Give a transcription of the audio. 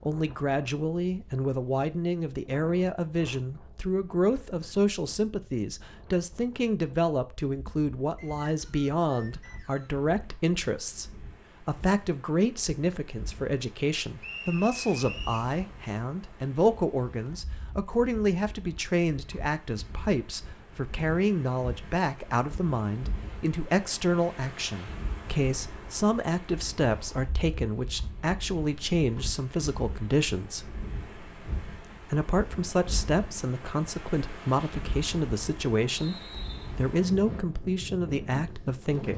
Only gradually and with a widening of the area of vision through a growth of social sympathies does thinking develop to include what lies beyond our direct interests, a fact of great significance for education. The muscles of eye, hand, and vocal organs accordingly have to be trained to act as pipes for carrying knowledge back out of the mind into external action. Case, some active steps are taken which actually change some physical conditions. And apart from such steps and the consequent modification of the situation, there is no completion of the act of thinking.